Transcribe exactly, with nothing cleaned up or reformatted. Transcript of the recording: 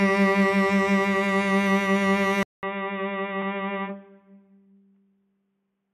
(no speech)